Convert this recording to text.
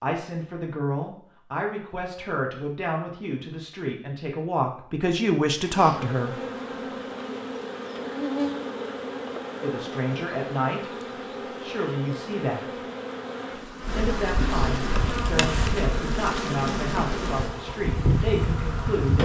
I send for the girl. I request her to go down with you to the street and take a walk, because you wish to talk to her. With a stranger at night? Surely you see that. And at that time, Carolyn Smith did not come out of the house across the street. They could conclude that